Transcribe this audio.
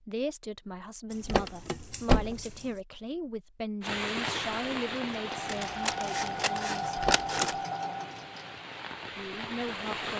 There stood my husband's mother, smiling satirically, with Benjamin's shy little maidservant waiting for me inside. "You know how